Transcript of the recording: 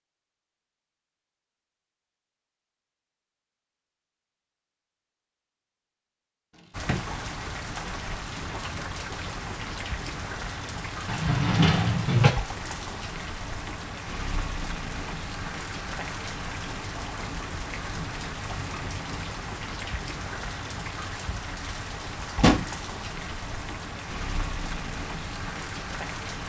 (no speech)